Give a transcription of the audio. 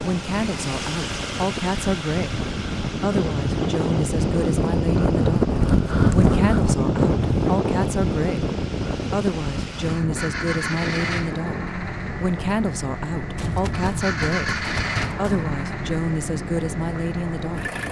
When candles are out, all cats are gray. Otherwise, Joan is as good as my lady in the dark. When candles are out, all cats are gray. Otherwise, Joan is as good as my lady in the dark. When candles are out, all cats are gray. Otherwise, Joan is as good as my lady in the dark.